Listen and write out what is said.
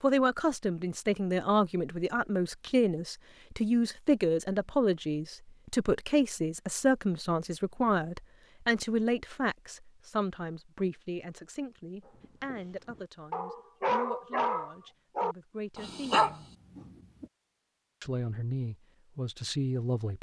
for they were accustomed in stating their argument with the utmost clearness to use figures and apologies, to put cases as circumstances required, and to relate facts, sometimes briefly and succinctly, and at other times more at large and with greater feeling. Lay on her knee was to see a lovely